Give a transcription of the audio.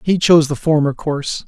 He chose the former course.